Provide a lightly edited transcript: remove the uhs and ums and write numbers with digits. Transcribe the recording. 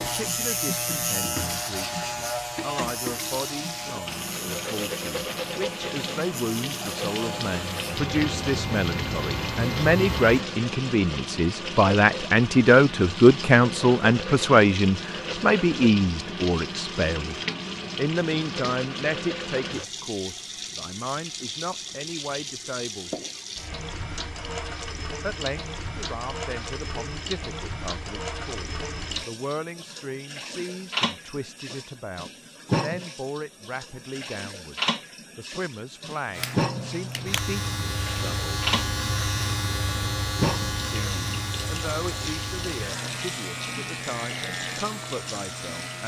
Taking a discontented sweetness, are either of body, mind, or fortune, which, as they wound the soul of man, produce this melancholy, and many great inconveniences, by that antidote of good counsel and persuasion, may be eased or expelled. In the meantime, let it take its course. Thy mind is not any way disabled. At length, the raft entered upon the difficult part of its course. The whirling stream seized and twisted it about, and then bore it rapidly downward. The swimmers flagged and seemed to be beaten with trouble. And though it be severe and tedious at the time, comfort thyself